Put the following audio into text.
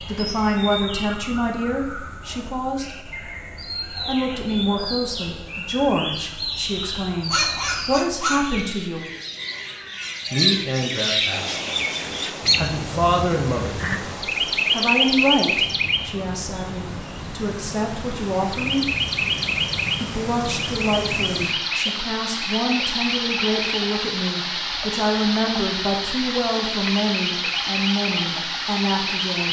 "Did the fine weather tempt you, my dear?" She paused, and looked at me more closely. "George," she exclaimed, "what has happened to you?" Me and Beth asked, "Have your father and mother?" "Have I any right," she asked sadly, "to accept what you offer me?" He blushed delightfully. She cast one tenderly grateful look at me, which I remembered but too well for many and many an after day.